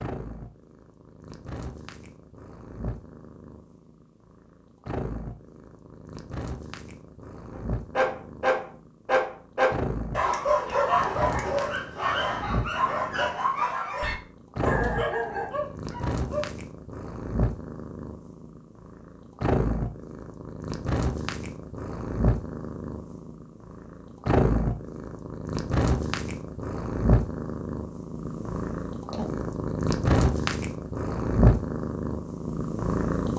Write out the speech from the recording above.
(no speech)